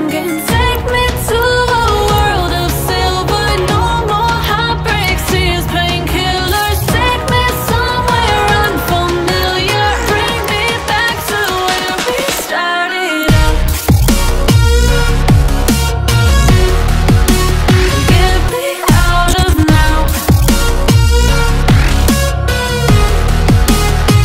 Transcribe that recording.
Take me to a world of silver, no more heartbreaks, tears, painkillers. Take me somewhere unfamiliar, bring me back to where we started out. Get me out of now.